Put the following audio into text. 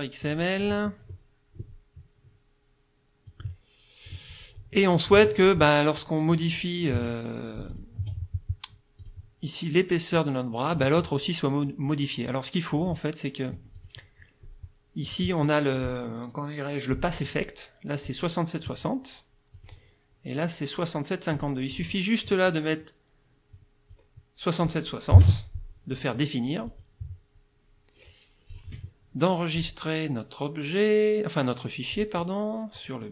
XML. Et on souhaite que lorsqu'on modifie ici l'épaisseur de notre bras, l'autre aussi soit modifié. Alors ce qu'il faut en fait, c'est que ici on a le pass effect, là c'est 67,60 et là c'est 67,52. Il suffit juste là de mettre 67,60, de faire définir, d'enregistrer notre objet, enfin notre fichier pardon, sur le